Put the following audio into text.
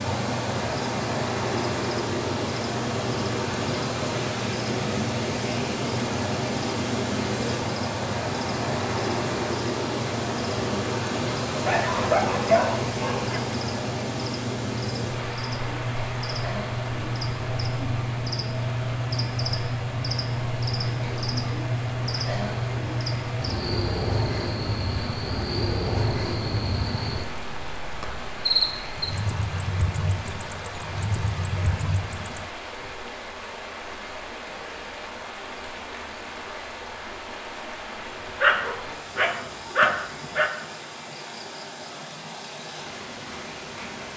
(no speech)